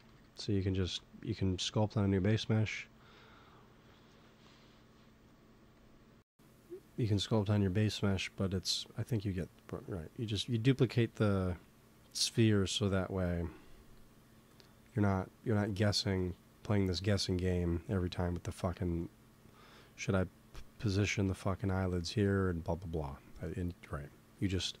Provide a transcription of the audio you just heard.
So you can sculpt on your base mesh. You can sculpt on your base mesh, but I think you get right. You duplicate the sphere so that way you're not guessing, playing this guessing game every time with the fucking, should I position the fucking eyelids here and blah blah blah. Right. You just